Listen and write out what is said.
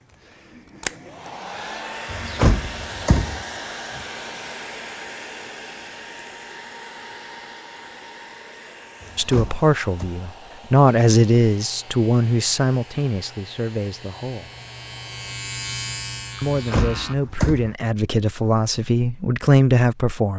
To a partial view, not as it is to one who simultaneously surveys the whole. More than this, no prudent advocate of philosophy would claim to have performed.